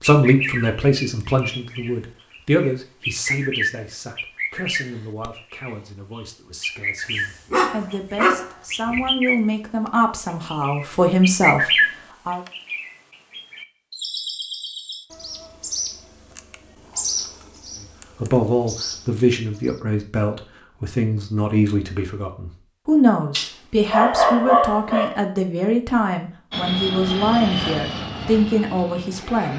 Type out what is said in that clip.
Some leaped from their places and plunged into the wood. The others he sabred as they sat, cursing them the wild cowards in a voice that was scarce human. At the best, someone will make them up somehow, for himself. Above all, the vision of the upraised belt were things not easily to be forgotten. Who knows? Perhaps we were talking at the very time when he was lying here, thinking over his plan.